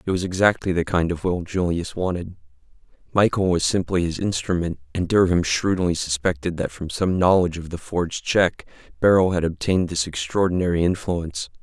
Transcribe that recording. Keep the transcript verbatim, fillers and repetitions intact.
It was exactly the kind of will Julius wanted. Michael was simply his instrument, and Dervim shrewdly suspected that from some knowledge of the forged check, Beryl had obtained this extraordinary influence.